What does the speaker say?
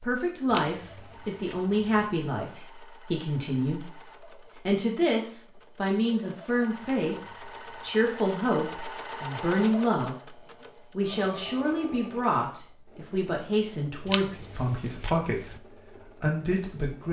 "Perfect life is the only happy life," he continued, "and to this, by means of firm faith, cheerful hope, and burning love, we shall surely be brought if we but hasten towards it." From his pocket undid the